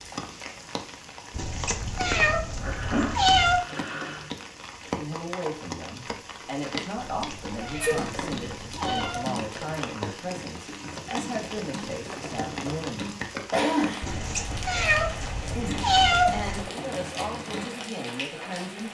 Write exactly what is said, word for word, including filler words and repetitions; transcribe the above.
Away from them, and it was not often that he condescended to spend a long time in their presence, as had been the case this afternoon. And let us also begin with a cleansing